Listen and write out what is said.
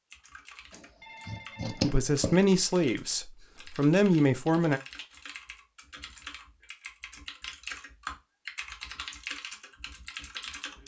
You possess many slaves. From them you may form an